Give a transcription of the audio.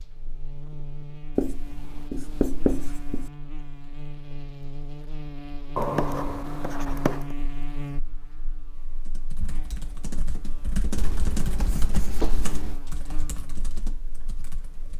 (no speech)